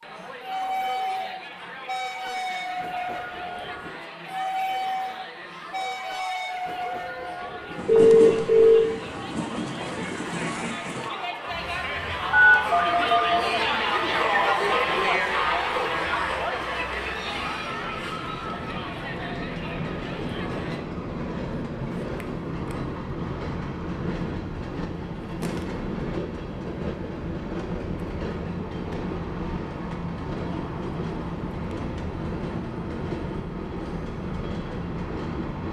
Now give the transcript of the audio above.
(no speech)